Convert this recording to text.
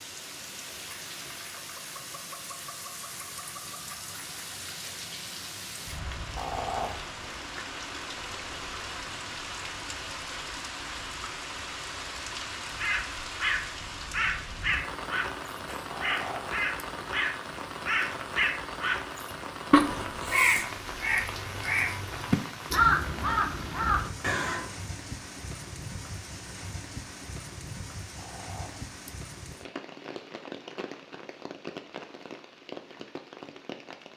(no speech)